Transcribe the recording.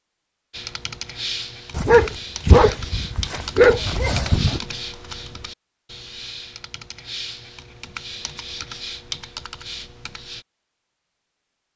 (no speech)